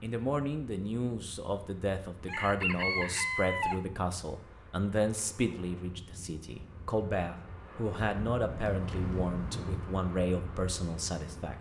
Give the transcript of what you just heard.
In the morning, the news of the death of the cardinal was spread through the castle, and then speedily reached the city. Colbert, who had not apparently warmed with one ray of personal satisfaction,